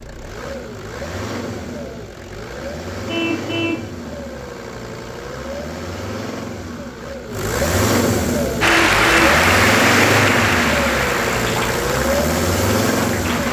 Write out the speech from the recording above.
(no speech)